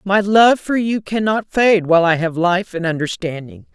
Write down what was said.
My love for you cannot fade while I have life and understanding.